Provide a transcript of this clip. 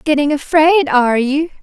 Getting afraid, are you?